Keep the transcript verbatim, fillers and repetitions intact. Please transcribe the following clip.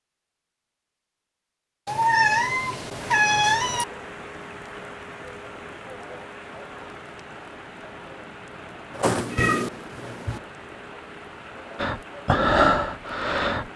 (no speech)